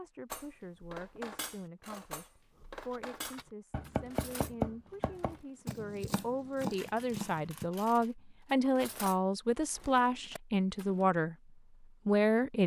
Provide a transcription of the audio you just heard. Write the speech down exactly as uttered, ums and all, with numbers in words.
faster pusher's work is soon accomplished, for it consists simply in pushing the piece of guri over the other side of the log until it falls with a splash into the water, where it